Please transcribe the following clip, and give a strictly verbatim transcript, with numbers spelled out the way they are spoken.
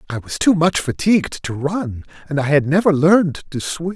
I was too much fatigued to run, and I had never learned to swim.